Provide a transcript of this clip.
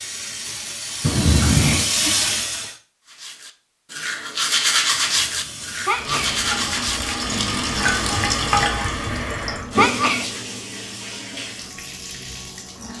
(no speech)